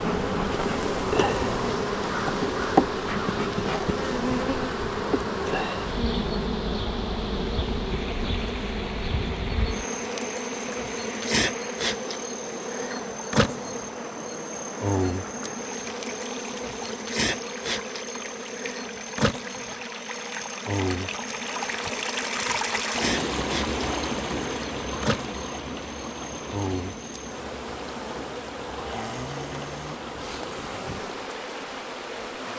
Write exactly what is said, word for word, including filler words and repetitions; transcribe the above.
(no speech)